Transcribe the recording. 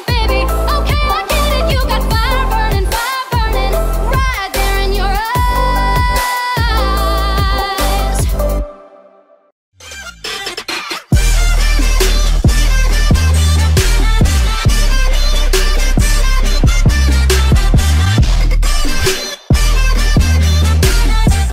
Baby, okay, I get it. You got fire burning right there in your eyes.